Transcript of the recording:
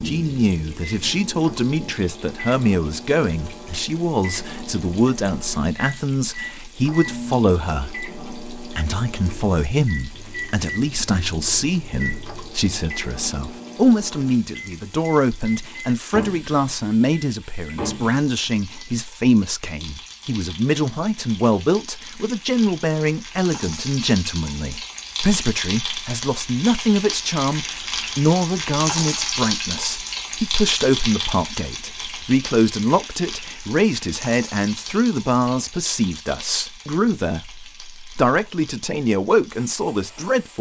She knew that if she told Demetrius that Hermia was going, as she was, to the wood outside Athens, he would follow her. "And I can follow him, and at least I shall see him," she said to herself. Almost immediately the door opened, and Frederic Larsan made his appearance, brandishing his famous cane. He was of middle height and well built, with a general bearing elegant and gentlemanly. Presbytery has lost nothing of its charm, nor the garden its brightness. He pushed open the park gate, reclosed and locked it, raised his head, and through the bars perceived us. Grew there. Directly Titania awoke and saw this dreadful